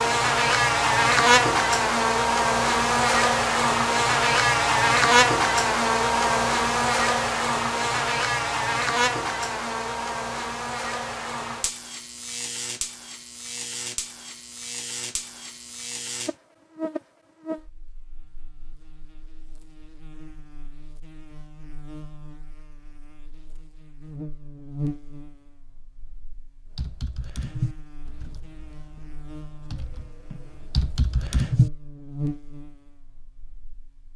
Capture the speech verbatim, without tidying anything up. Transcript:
(no speech)